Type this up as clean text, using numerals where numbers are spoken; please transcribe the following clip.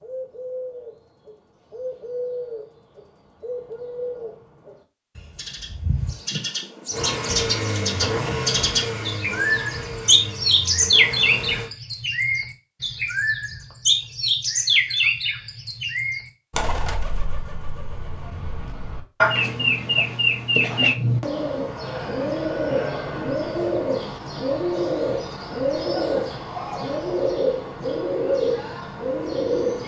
(no speech)